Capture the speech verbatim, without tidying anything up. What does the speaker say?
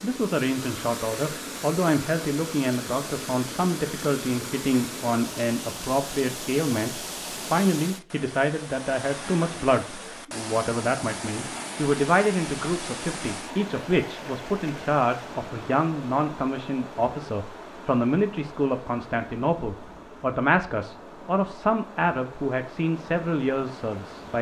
This was arranged in short order. Although I am healthy looking and the doctor found some difficulty in hitting on an appropriate ailment, finally he decided that I had too much blood, whatever that might mean. We were divided into groups of fifty, each of which was put in charge of a young non-commissioned officer from the military school of Constantinople or Damascus, or of some Arab who had seen several years' service.